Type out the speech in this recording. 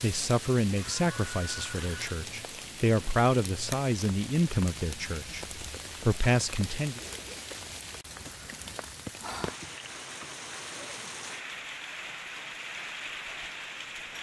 They suffer and make sacrifices for their church. They are proud of the size and the income of their church. Her past content.